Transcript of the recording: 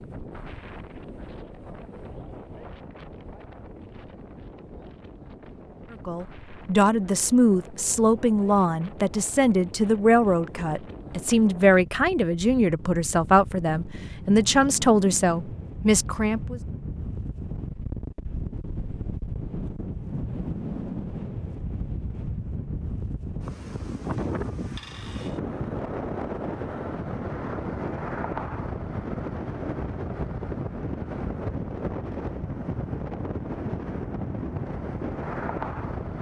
Dotted the smooth, sloping lawn that descended to the railroad cut. It seemed very kind of a junior to put herself out for them, and the chums told her so. Miss Cramp was...